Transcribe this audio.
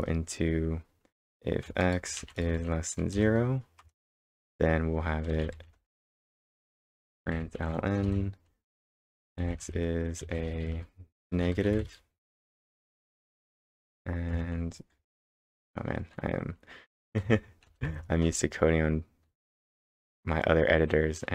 into if x is less than 0, then we'll have it print ln x is a negative, and oh man, I'm used to coding on my other editors